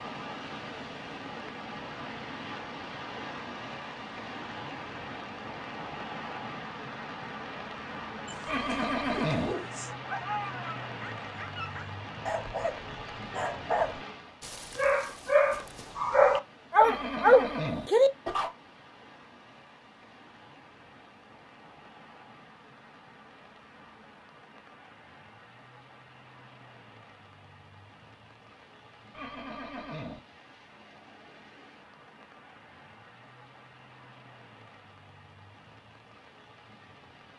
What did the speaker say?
(no speech)